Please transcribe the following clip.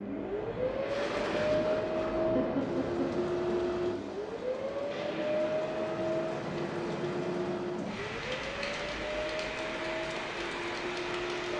(no speech)